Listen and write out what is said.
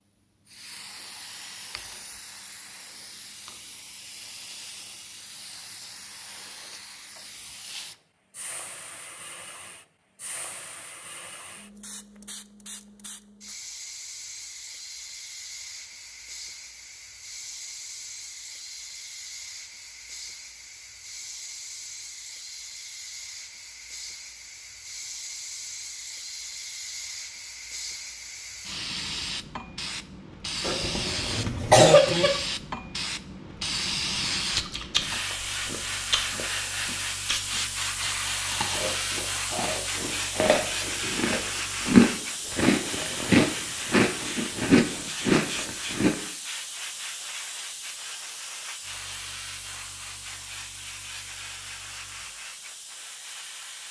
(no speech)